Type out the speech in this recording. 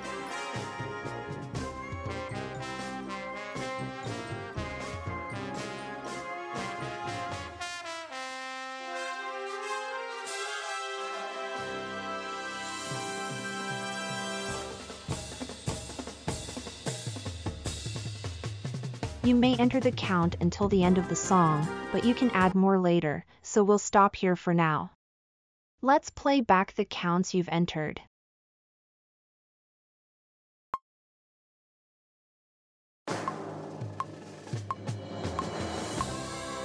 You may enter the count until the end of the song, but you can add more later, so we'll stop here for now. Let's play back the counts you've entered.